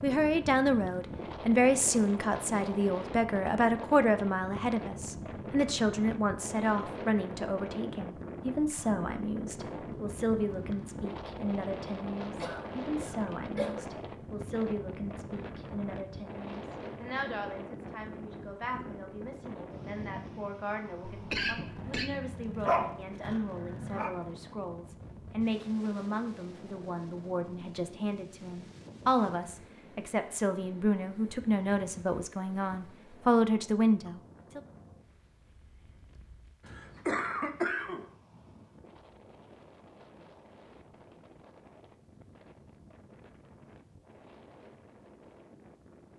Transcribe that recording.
We hurried down the road, and very soon caught sight of the old beggar about 1/4 mile ahead of us, and the children at once set off, running to overtake him. Even so, I mused, will Sylvie look and speak in another 10 years? Even so, I mused, will Sylvie look and speak in another 10 years? And now, darlings, it's time for you to go back, or they'll be missing you, and then that poor gardener will get into trouble. I was nervously rolling and unrolling several other scrolls, and making room among them for the one the warden had just handed to him. All of us, except Sylvie and Bruno, who took no notice of what was going on, followed her to the window.